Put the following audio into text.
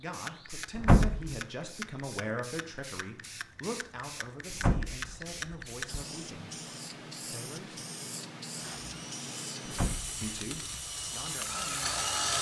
God, pretending that he had just become aware of their trickery, looked out over the sea and said in a voice of weeping, "Sailors, you two, yonder island